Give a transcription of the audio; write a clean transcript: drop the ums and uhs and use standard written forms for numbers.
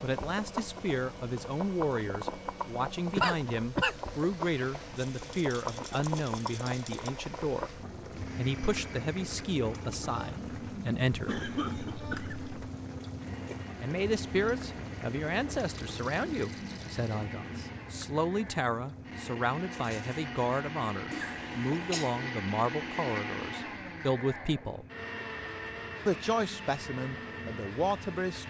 But at last his fear of his own warriors, watching behind him, grew greater than the fear of the unknown behind the ancient door, and he pushed the heavy skeel aside and entered. "And may the spirits of your ancestors surround you," said Argos. Slowly Tara, surrounded by a heavy guard of honor, moved along the marble corridors filled with people. The choice specimen of the Waterbury